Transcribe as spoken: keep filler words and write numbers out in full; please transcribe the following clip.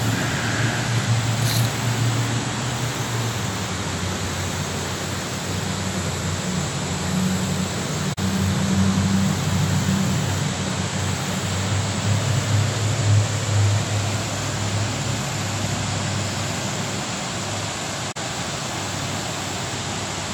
(no speech)